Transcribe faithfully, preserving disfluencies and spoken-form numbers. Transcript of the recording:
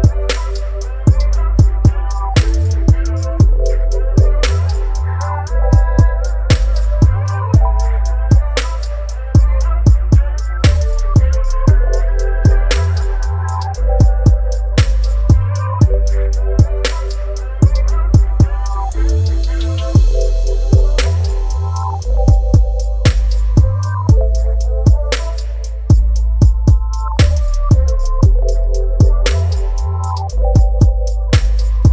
(no speech)